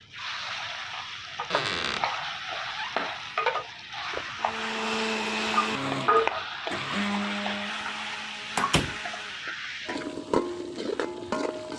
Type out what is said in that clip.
(no speech)